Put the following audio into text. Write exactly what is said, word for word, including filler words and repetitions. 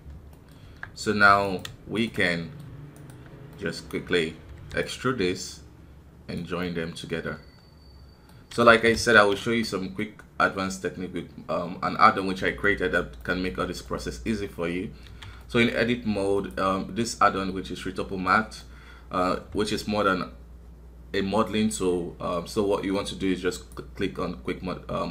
So now we can just quickly extrude this and join them together. So like I said, I will show you some quick advanced technique with um, an add-on which I created that can make all this process easy for you. So in edit mode, um, this add-on, which is Retopo-Matte, uh, which is more than a modeling tool. Um, so what you want to do is just click on quick mod, um,